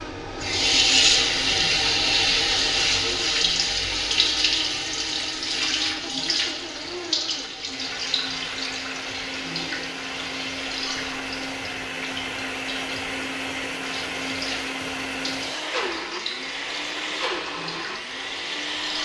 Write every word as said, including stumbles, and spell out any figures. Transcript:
(no speech)